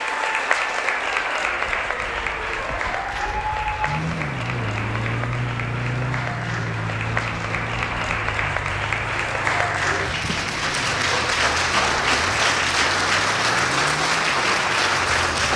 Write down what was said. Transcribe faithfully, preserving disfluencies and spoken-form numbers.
(no speech)